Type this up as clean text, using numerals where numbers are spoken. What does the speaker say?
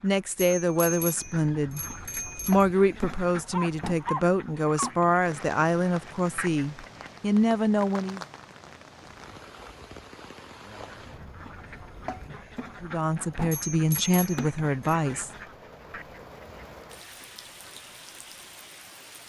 Next day, the weather was splendid. Marguerite proposed to me to take the boat and go as far as the island of Croissy. You never know when Prudence appeared to be enchanted with her advice.